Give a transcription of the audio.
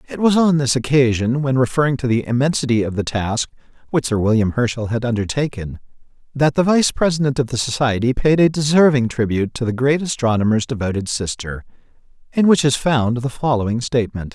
It was on this occasion, when referring to the immensity of the task which Sir William Herschel had undertaken, that the Vice President of the Society paid a deserving tribute to the great astronomer's devoted sister, in which is found the following statement.